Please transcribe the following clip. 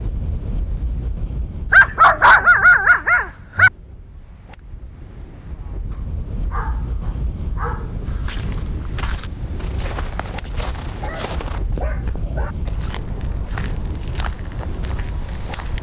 (no speech)